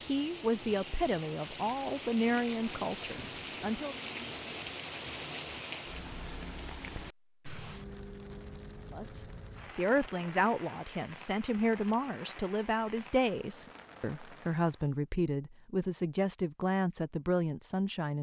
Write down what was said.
He was the epitome of all Venerian culture until... The Earthlings outlawed him, sent him here to Mars to live out his days. Her husband repeated, with a suggestive glance at the brilliant sunshine